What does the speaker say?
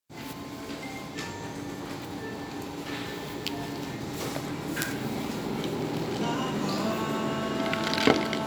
(no speech)